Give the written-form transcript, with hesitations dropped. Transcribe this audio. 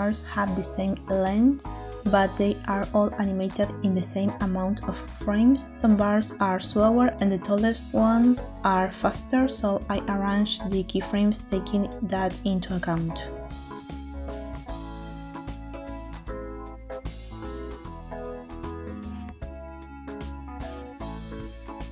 cars have the same length, but they are all animated in the same amount of frames. Some bars are slower and the tallest ones are faster, so I arranged the keyframes taking that into account.